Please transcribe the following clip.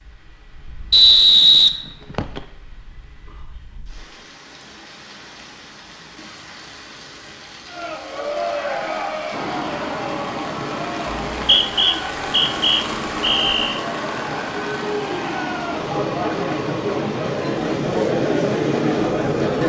(no speech)